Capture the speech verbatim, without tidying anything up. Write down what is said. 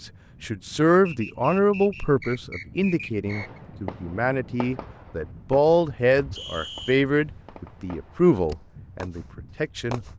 should serve the honorable purpose of indicating to humanity that bald heads are favored with the approval and the protection